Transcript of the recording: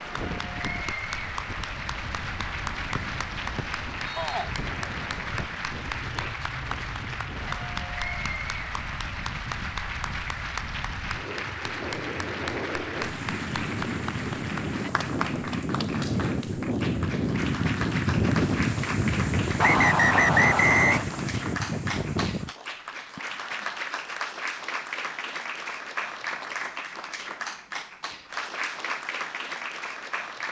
(no speech)